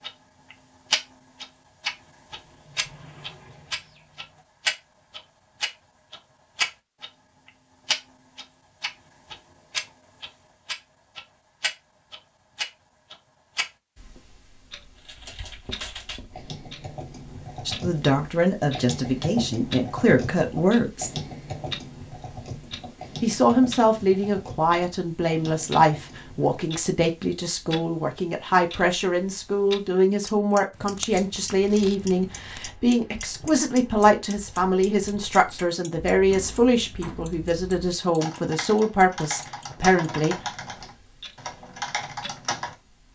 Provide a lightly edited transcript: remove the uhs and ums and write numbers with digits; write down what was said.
The doctrine of justification in clear-cut words. He saw himself leading a quiet and blameless life, walking sedately to school, working at high pressure in school, doing his homework conscientiously in the evening, being exquisitely polite to his family, his instructors, and the various foolish people who visited his home for the sole purpose, apparently,